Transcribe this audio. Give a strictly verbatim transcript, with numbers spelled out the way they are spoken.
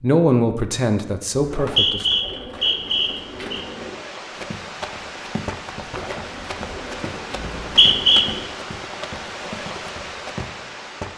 No one will pretend that so perfect is...